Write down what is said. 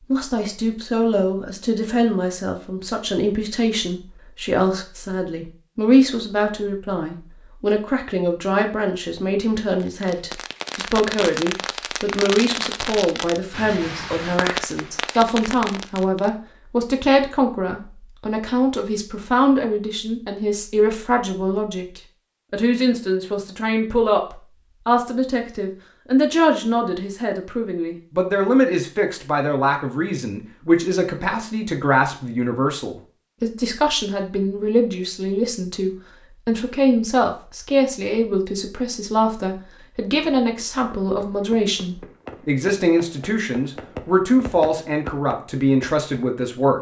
"Must I stoop so low as to defend myself from such an imputation?" she asked sadly. Maurice was about to reply, when a crackling of dry branches made him turn his head. She spoke hurriedly, but Maurice was appalled by the firmness of her accent. La Fontaine, however, was declared conqueror, on account of his profound erudition and his irrefragable logic. "At whose instance was the train pulled up?" asked the detective, and the Judge nodded his head approvingly. "But their limit is fixed by their lack of reason, which is a capacity to grasp the universal." The discussion had been religiously listened to, and Fouquet himself, scarcely able to suppress his laughter, had given an example of moderation. "Existing institutions were too false and corrupt to be entrusted with this work.